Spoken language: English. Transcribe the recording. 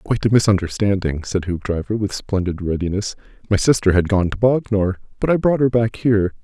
"Quite a misunderstanding," said Hoopdriver with splendid readiness. "My sister had gone to Bognor, but I brought her back here.